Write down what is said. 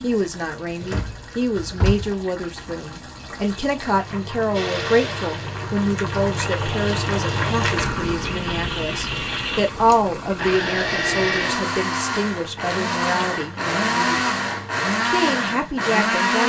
He was not Randy. He was Major Wutherspoon. And Kennicott and Carol were grateful when we divulged that Paris wasn't half as pretty as Minneapolis, that all of the American soldiers had been distinguished by their morality and deed. King, Happy Jack, and Johnny